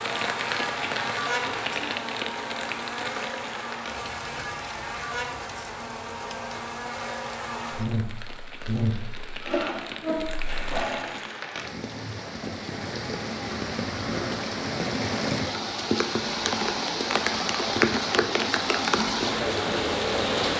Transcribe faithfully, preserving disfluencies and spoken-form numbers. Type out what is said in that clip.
(no speech)